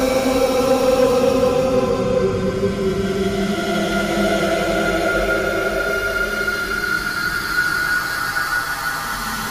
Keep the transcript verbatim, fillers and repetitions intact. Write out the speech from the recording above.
(no speech)